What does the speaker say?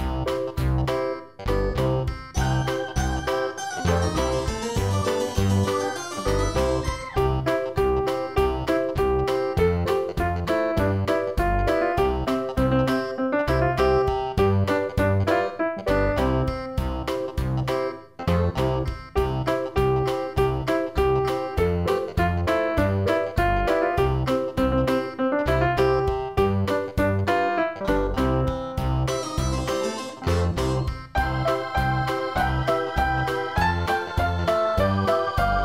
(no speech)